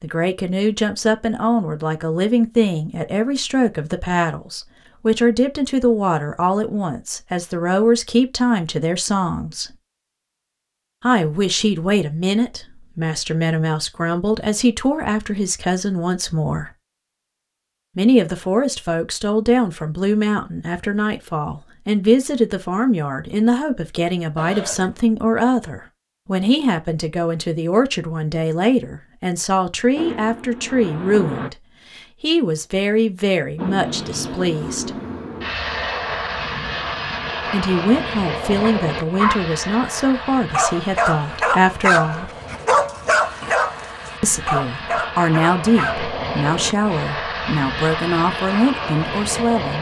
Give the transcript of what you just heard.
The great canoe jumps up and onward like a living thing at every stroke of the paddles, which are dipped into the water all at once as the rowers keep time to their songs. "I wish he'd wait a minute," Master Meadow Mouse grumbled as he tore after his cousin once more. Many of the forest folk stole down from Blue Mountain after nightfall and visited the farmyard in the hope of getting a bite of something or other. When he happened to go into the orchard one day later and saw tree after tree ruined, he was very, very much displeased. And he went home feeling that the winter was not so hard as he had thought, after all. Disappear are now deep, now shallow, now broken off or lengthened or swelling.